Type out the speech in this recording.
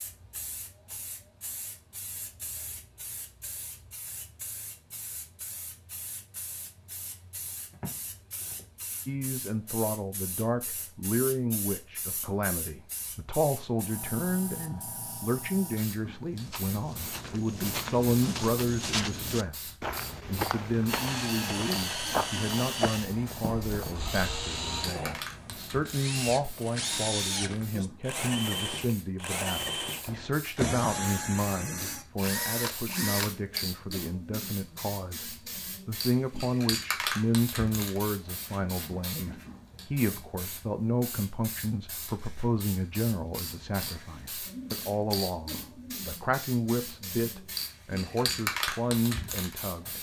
Seize and throttle the dark, leering witch of calamity. The tall soldier turned and, lurching dangerously, went on. They would be sullen brothers in distress. It could then easily believe he had not run any farther or faster than they. A certain moth-like quality within him kept him in the vicinity of the battle. He searched about in his mind for an adequate malediction for the indefinite cause, the thing upon which men turn the words of final blame. He, of course, felt no compunctions for proposing a general as a sacrifice, but all along, the cracking whips bit, and horses plunged and tugged.